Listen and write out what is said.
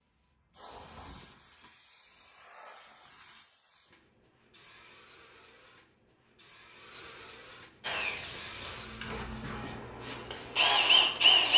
(no speech)